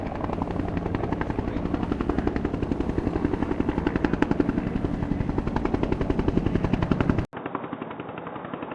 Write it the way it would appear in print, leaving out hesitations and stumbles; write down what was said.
(no speech)